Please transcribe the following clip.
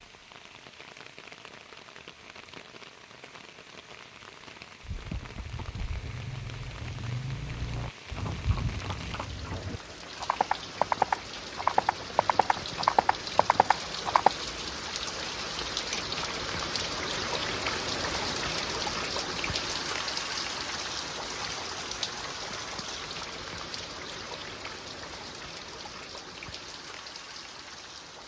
(no speech)